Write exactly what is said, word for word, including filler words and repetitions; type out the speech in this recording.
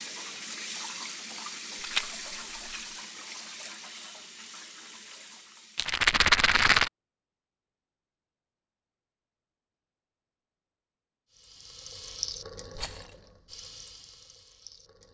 (no speech)